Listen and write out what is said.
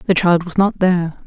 The child was not there.